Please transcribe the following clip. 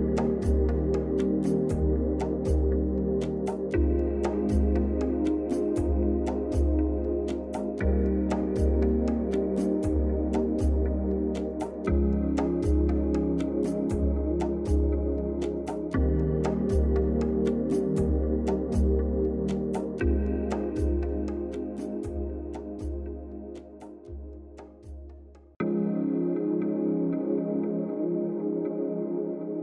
(no speech)